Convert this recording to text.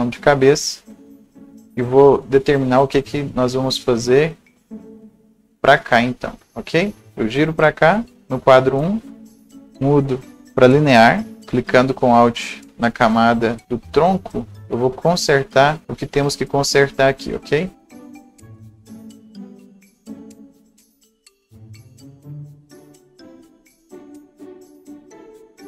de cabeça e vou determinar o que nós vamos fazer para cá então, ok? Eu giro para cá, no quadro 1, mudo para linear, clicando com Alt na camada do tronco, eu vou consertar o que temos que consertar aqui, ok?